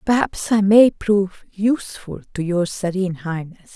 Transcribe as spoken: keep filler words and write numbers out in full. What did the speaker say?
Perhaps I may prove useful to your Serene Highness.